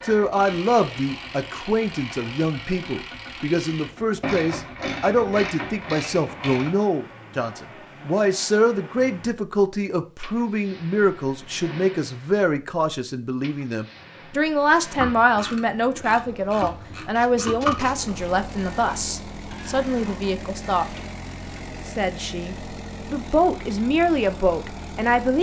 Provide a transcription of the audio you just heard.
So I love the acquaintance of young people, because in the first place, I don't like to think myself growing old. Johnson. Why, sir, the great difficulty of proving miracles should make us very cautious in believing them. During the last 10 miles, we met no traffic at all, and I was the only passenger left in the bus. Suddenly the vehicle stopped. Said she, "The boat is merely a boat, and I believe